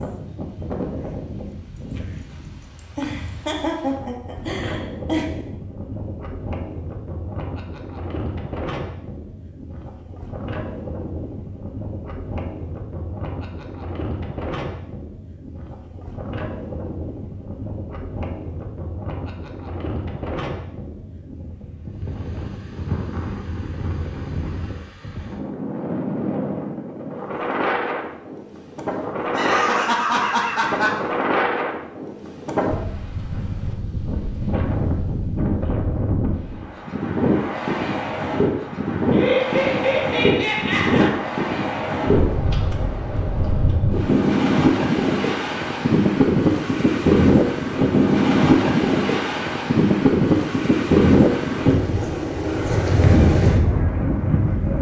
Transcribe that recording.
(no speech)